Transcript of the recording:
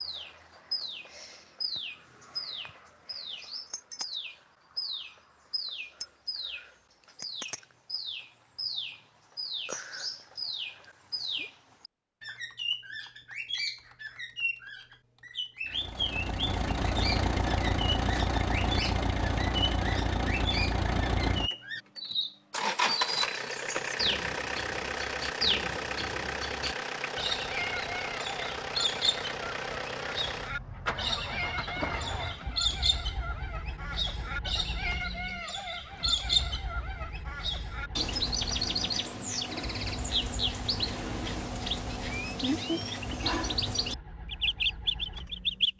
(no speech)